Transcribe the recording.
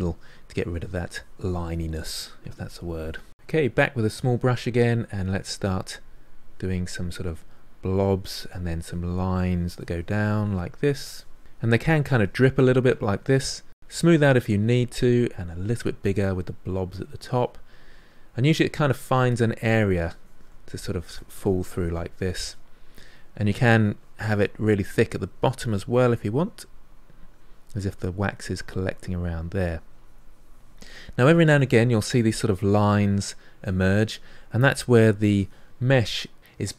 professional to get rid of that lininess, if that's a word. Okay, back with a small brush again, and let's start doing some sort of blobs and then some lines that go down like this. And they can kind of drip a little bit like this. Smooth out if you need to, and a little bit bigger with the blobs at the top. And usually it kind of finds an area to sort of fall through like this. And you can have it really thick at the bottom as well if you want, as if the wax is collecting around there. Now every now and again you'll see these sort of lines emerge, and that's where the mesh is